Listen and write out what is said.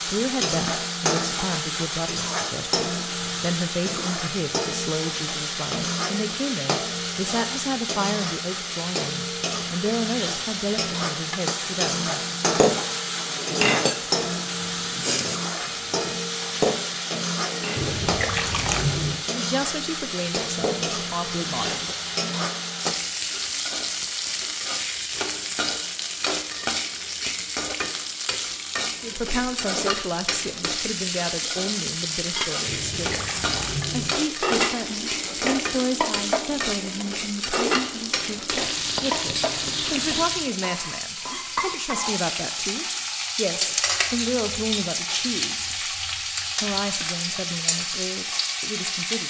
drew her head back and responded to abruptly suggestion. Then her face into his with a slow, drooping smile. When they came in, they sat beside the fire in the oak drawing room, and Darrow noticed how delicately his head stood out against the sun. Just when she proclaimed herself as awfully modern. For pounds on social axioms could have been gathered only in the bitter story of experience. A street was certain, 3 stories high, separated him from the present of the street. Richard, since we're talking of man to man, can't you trust me about that too? Yes, when girls were only about to choose. Her eyes had grown suddenly almost old, but we disconsidered